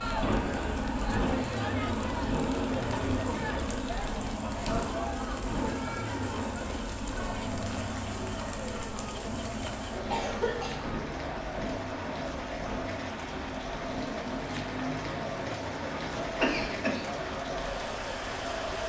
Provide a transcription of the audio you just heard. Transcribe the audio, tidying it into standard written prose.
(no speech)